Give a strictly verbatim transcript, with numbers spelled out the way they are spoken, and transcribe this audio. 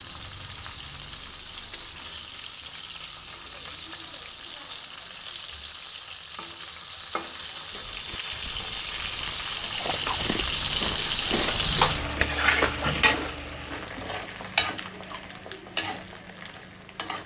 (no speech)